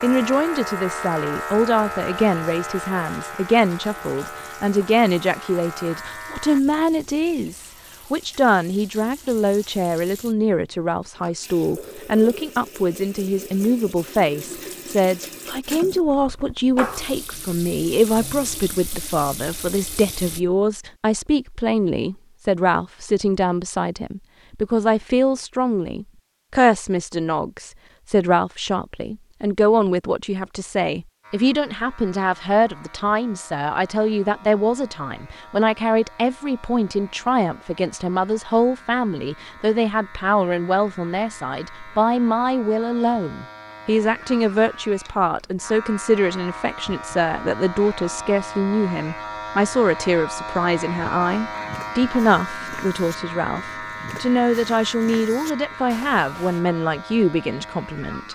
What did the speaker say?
In rejoinder to this sally, old Arthur again raised his hands, again chuckled, and again ejaculated, "What a man it is!" Which done, he dragged the low chair a little nearer to Ralph's high stool, and looking upwards into his immovable face, said, "I came to ask what you would take from me if I prospered with the father for this debt of yours." "I speak plainly," said Ralph, sitting down beside him, "because I feel strongly." "Curse Mr. Noggs," said Ralph sharply, "and go on with what you have to say." "If you don't happen to have heard of the time, sir, I tell you that there was a time when I carried every point in triumph against her mother's whole family, though they had power and wealth on their side, by my will alone." "He is acting a virtuous part, and so considerate and affectionate, sir, that the daughters scarcely knew him. I saw a tear of surprise in her eye." "Deep enough," retorted Ralph, "to know that I shall need all the depth I have when men like you begin to compliment.